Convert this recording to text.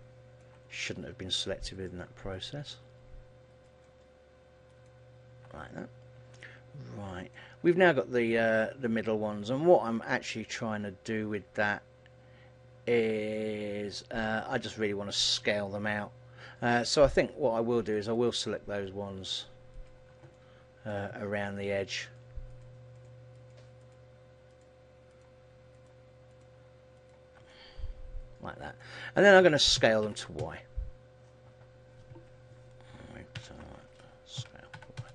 Shouldn't have been selected in that process. Like that. Right, we've now got the middle ones, and what I'm actually trying to do with that is I just really want to scale them out. So I think what I will do is I will select those ones around the edge. Like that, and then I'm going to scale them to Y. Scale to Y.